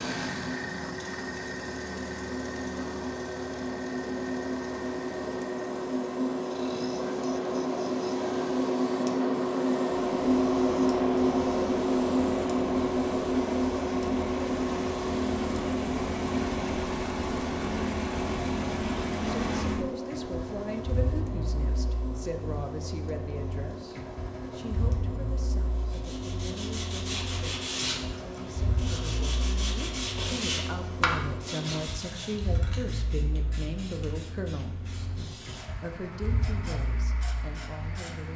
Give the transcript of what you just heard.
Said Rob as he read the address. She hoped for the sight of the She had outgrown it somewhat since she had first been nicknamed the Little Colonel. Of her dainty ways and all her little